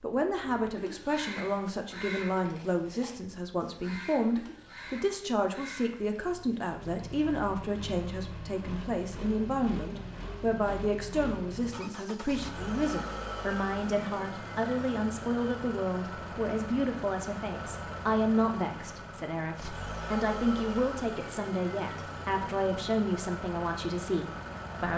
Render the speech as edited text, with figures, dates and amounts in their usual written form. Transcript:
But when the habit of expression along such a given line with low resistance has once been formed, the discharge will seek the accustomed outlet even after a change has taken place in the environment whereby the external resistance has appreciably risen. Her mind and heart, utterly unspoiled of the world, were as beautiful as her face. "I am not vexed," said Eric, "and I think you will take it some day yet, after I have shown you something I want you to see."